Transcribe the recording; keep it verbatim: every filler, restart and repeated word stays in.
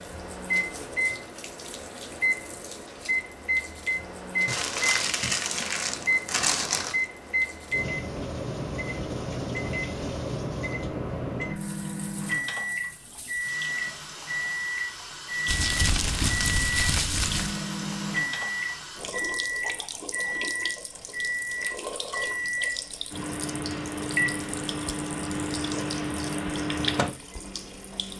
(no speech)